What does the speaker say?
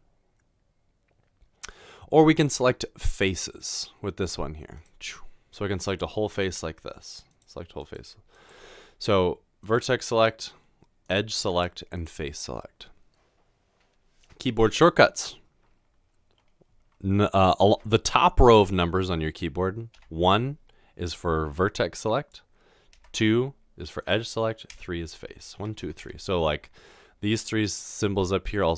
Or we can select faces with this one here. So I can select a whole face like this. Select whole face. So vertex select, edge select, and face select. Keyboard shortcuts. The top row of numbers on your keyboard, 1 is for vertex select, 2 is for edge select, 3 is face. 1, 2, 3. So like these 3 symbols up here, I'll